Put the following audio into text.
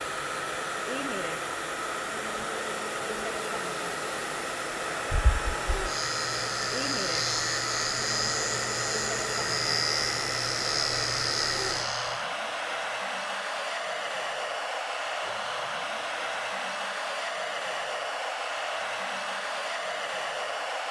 Ini deh.